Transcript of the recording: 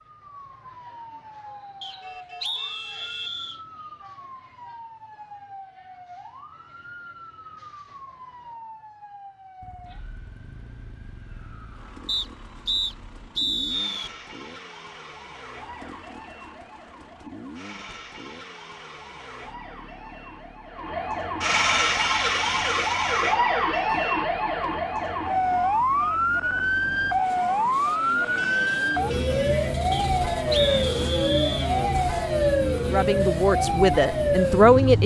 Rubbing the warts with it and throwing it